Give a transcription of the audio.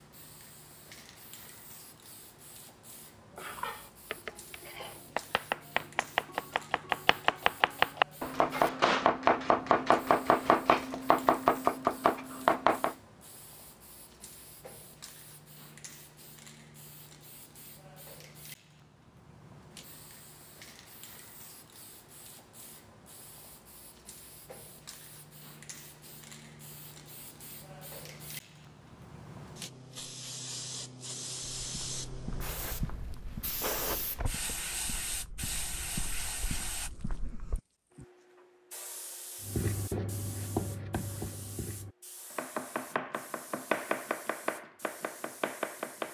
(no speech)